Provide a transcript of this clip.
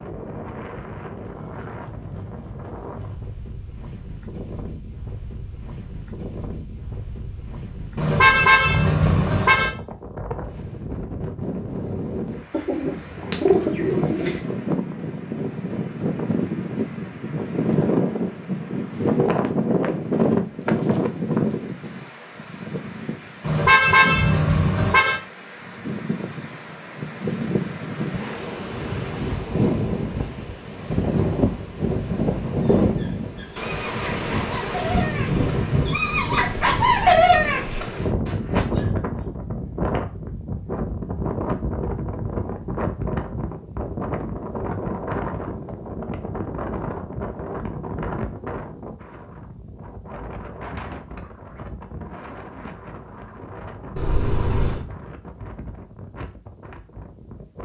(no speech)